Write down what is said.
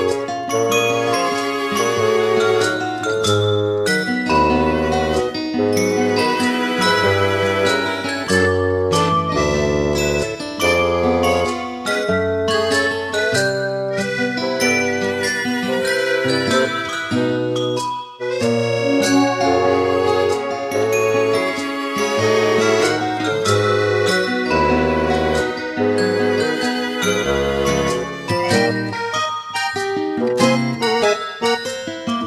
(no speech)